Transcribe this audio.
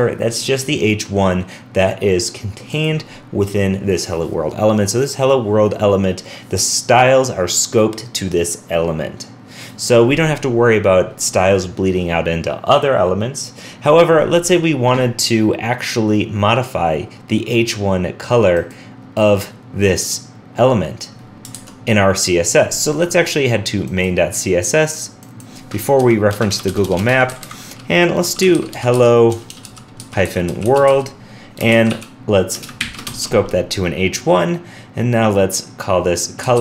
Alright, that's just the H1 that is contained within this Hello World element. So this Hello World element, the styles are scoped to this element. So we don't have to worry about styles bleeding out into other elements. However, let's say we wanted to actually modify the H1 color of this element in our CSS. So let's actually head to main.css before we reference the Google map, and let's do hello-world, and let's scope that to an H1, and now let's call this color.